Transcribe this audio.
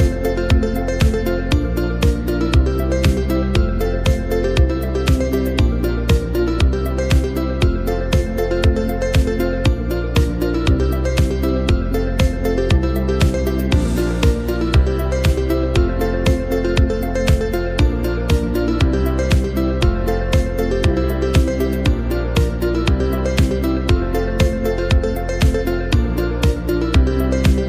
(no speech)